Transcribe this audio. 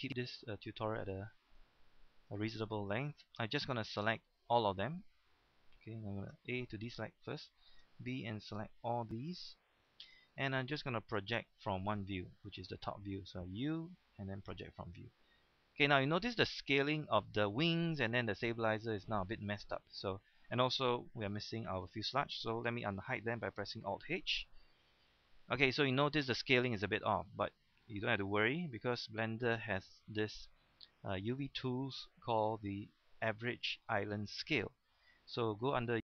keep this tutorial at a reasonable length, I'm just gonna select all of them. Okay, I'm gonna A to deselect first, B and select all these, and I'm just gonna project from one view, which is the top view. So U and then project from view. Okay, now you notice the scaling of the wings and then the stabilizer is now a bit messed up. So, and also we are missing our fuselage. So let me unhide them by pressing Alt H. Okay, so you notice the scaling is a bit off, but you don't have to worry because Blender has this UV tools called the average island scale. So go under